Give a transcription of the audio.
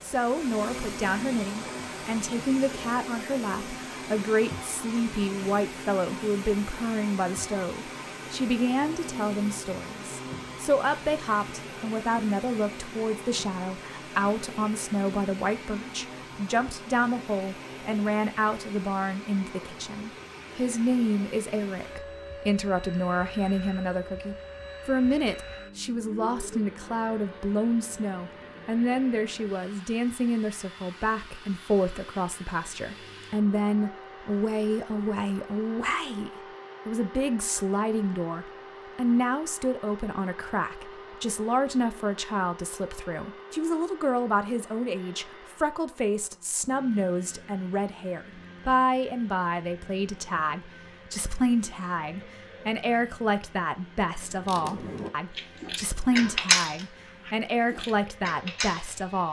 So Nora put down her knitting, and taking the cat on her lap, a great sleepy white fellow who had been purring by the stove, she began to tell them stories. So up they hopped, and without another look towards the shadow, out on the snow by the white birch, jumped down the hole, and ran out of the barn into the kitchen. "His name is Eric," interrupted Nora, handing him another cookie. For a minute, she was lost in a cloud of blown snow, and then there she was, dancing in the circle back and forth across the pasture. And then, away, away, away! There was a big sliding door, and now stood open on a crack, just large enough for a child to slip through. She was a little girl about his own age, freckled-faced, snub-nosed, and red-haired. By and by, they played tag, just plain tag, and Eric liked that best of all. Just plain tag, and Eric liked that best of all.